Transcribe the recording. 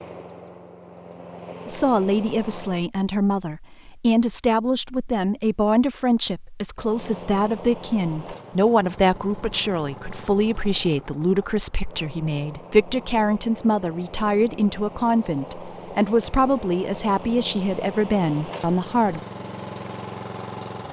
saw Lady Eversleigh and her mother, and established with them a bond of friendship as close as that of their kin. No one of that group but Shirley could fully appreciate the ludicrous picture he made. Victor Carrington's mother retired into a convent, and was probably as happy as she had ever been on the hard